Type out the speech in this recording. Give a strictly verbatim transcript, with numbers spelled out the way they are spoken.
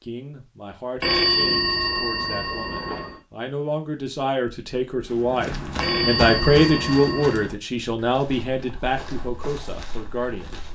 King, my heart has changed towards that woman. I no longer desire to take her to wife, and I pray that you will order that she shall now be handed back to Hokosa, her guardian.